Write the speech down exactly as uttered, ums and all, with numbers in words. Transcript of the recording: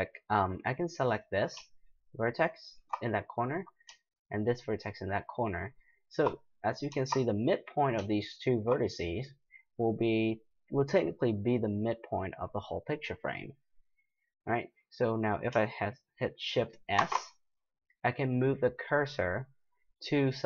um, I can select this vertex in that corner and this vertex in that corner. So as you can see, the midpoint of these two vertices will be will technically be the midpoint of the whole picture frame. Right? So now if I have hit Shift S, I can move the cursor to